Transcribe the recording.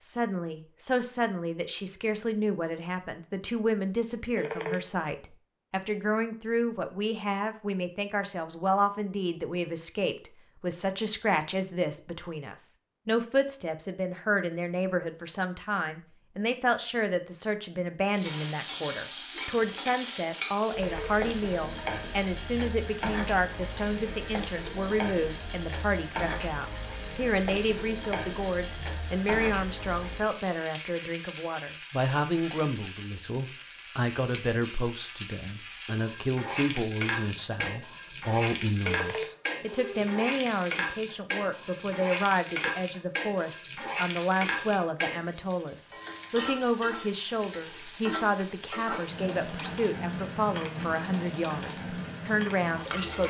Suddenly, so suddenly that she scarcely knew what had happened, the two women disappeared from her sight. After going through what we have, we may think ourselves well off indeed that we have escaped with such a scratch as this between us. No footsteps had been heard in their neighborhood for some time, and they felt sure that the search had been abandoned in that quarter. Towards sunset all ate a hearty meal, and as soon as it became dark the stones at the entrance were removed and the party crept out. Here a native refilled the gourds, and Mary Armstrong felt better after a drink of water. By having grumbled a little, I got a better post today, and have killed 2 boars and a sow, all enormous. It took them many hours of patient work before they arrived at the edge of the forest on the last swell of the Amatolas. Looking over his shoulder, he saw that the Kaffirs gave up pursuit after following for 100 yards, turned round and spoke